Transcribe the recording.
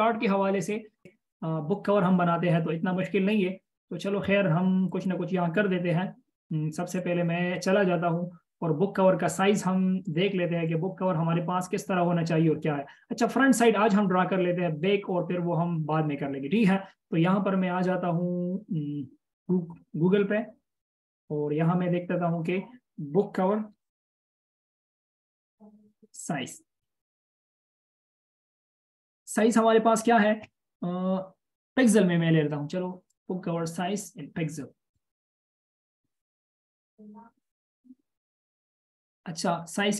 Chart के हवाले से बुक कवर हम बनाते हैं तो इतना मुश्किल नहीं है। तो चलो खैर हम कुछ ना कुछ यहाँ कर देते हैं। सबसे पहले मैं चला जाता हूँ और बुक कवर का साइज हम देख लेते हैं कि बुक कवर हमारे पास किस तरह होना चाहिए और क्या है। अच्छा, फ्रंट साइड आज हम ड्रा कर लेते हैं, बैक और फिर वो हम बाद में कर लेंगे, ठीक है। तो यहाँ पर मैं आ जाता हूँ गूगल पे और यहाँ मैं देख लेता हूँ कि बुक कवर साइज हमारे पास क्या है, पिक्सल में मैं ले लेता हूँ। चलो book cover size in pixel. अच्छा, साइज